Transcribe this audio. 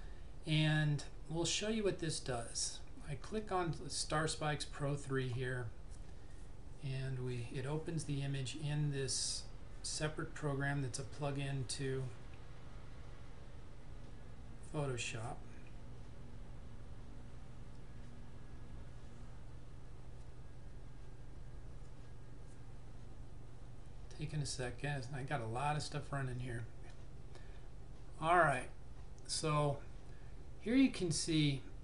and we'll show you what this does. I click on Starspikes Pro 3 here, and it opens the image in this separate program that's a plug-in to Photoshop. Taking a second, I got a lot of stuff running here. Alright, so here you can see